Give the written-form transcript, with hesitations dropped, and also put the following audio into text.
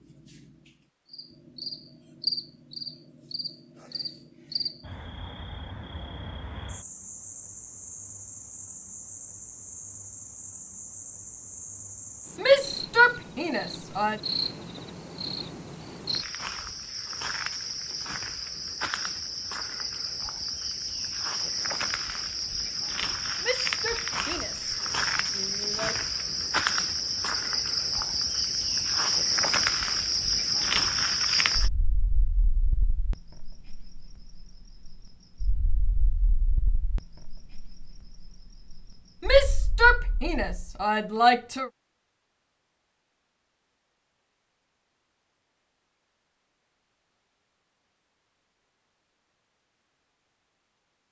Mr. Penis, Mr. Penis, do you like... Mr. Penis, I'd like to...